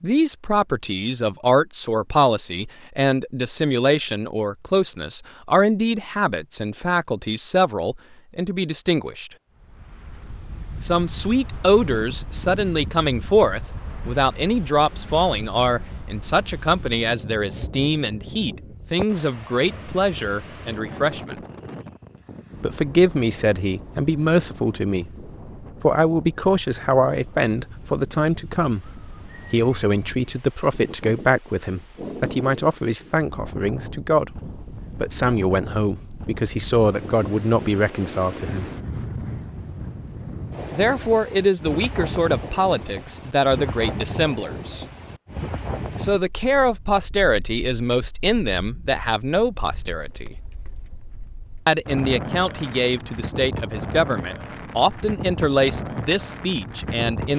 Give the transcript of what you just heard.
These properties of arts or policy, and dissimulation or closeness, are indeed habits and faculties several, and to be distinguished. Some sweet odors suddenly coming forth, without any drops falling, are, in such a company as there is steam and heat, things of great pleasure and refreshment. But forgive me, said he, and be merciful to me, for I will be cautious how I offend for the time to come. He also entreated the prophet to go back with him, that he might offer his thank offerings to God. But Samuel went home, because he saw that God would not be reconciled to him. Therefore it is the weaker sort of politics that are the great dissemblers. So the care of posterity is most in them that have no posterity. In the account he gave to the state of his government, often interlaced this speech, and in